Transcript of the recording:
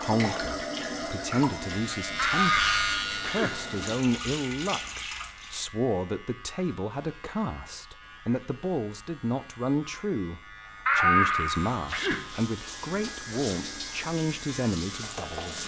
Kong pretended to lose his temper, cursed his own ill luck, swore that the table had a cast, and that the balls did not run true, changed his mask, and with great warmth challenged his enemy to doubles.